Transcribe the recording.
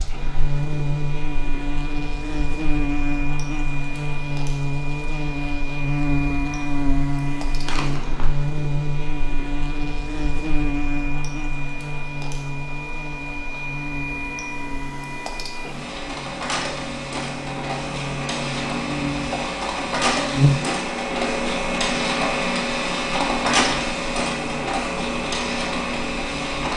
(no speech)